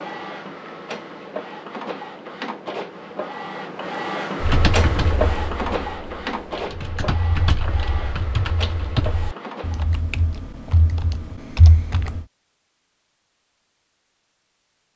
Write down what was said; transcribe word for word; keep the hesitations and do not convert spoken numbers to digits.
(no speech)